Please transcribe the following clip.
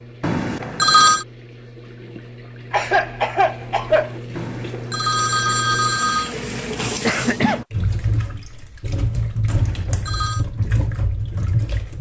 (no speech)